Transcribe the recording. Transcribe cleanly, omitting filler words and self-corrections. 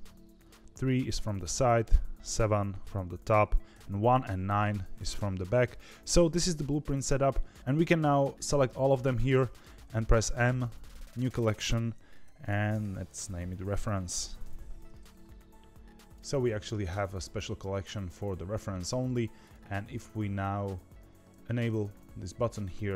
3 is from the side, 7 from the top, and 1 and 9 is from the back. So this is the blueprint setup, and we can now select all of them here and press M, new collection, and let's name it reference. So we actually have a special collection for the reference only, and if we now enable this button here,